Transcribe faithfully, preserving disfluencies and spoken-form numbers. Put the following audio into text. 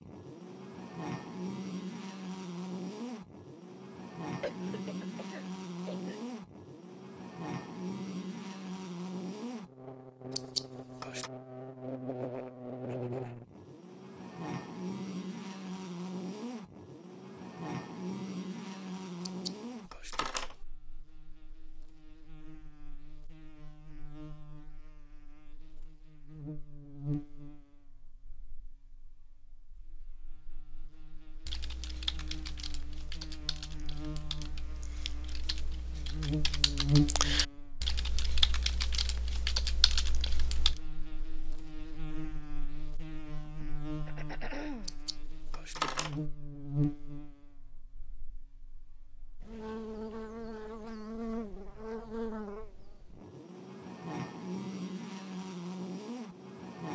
(no speech)